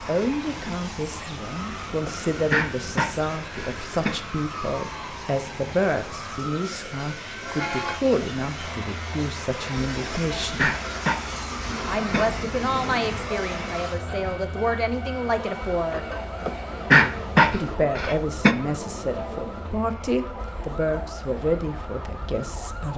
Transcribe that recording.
Only countess Helen, considering the society of such people as the birds beneath her, could be cruel enough to refuse such an invitation. I'm rustic in all my experience I ever sailed athwart anything like it afore. Prepared everything necessary for the party, the birds were ready for their guests' arrival.